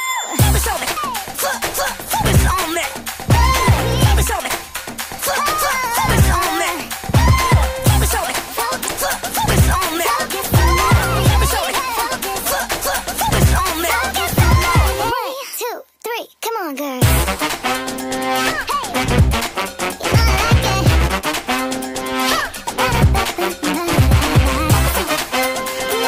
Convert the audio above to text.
(no speech)